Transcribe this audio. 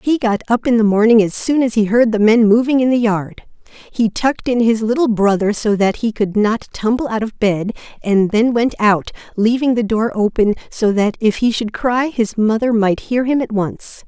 He got up in the morning as soon as he heard the men moving in the yard. He tucked in his little brother so that he could not tumble out of bed, and then went out, leaving the door open so that if he should cry, his mother might hear him at once.